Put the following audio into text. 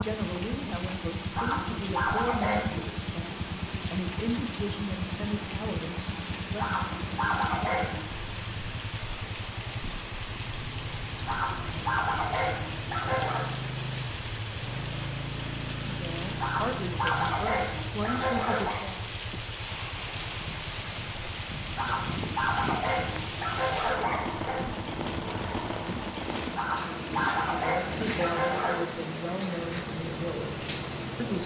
General Lee, however, proved to be a poor man for this task, and his indecision and semi-cowardice left him. Partly taken bird, plunged into the trash. The dog was well known in the village. It was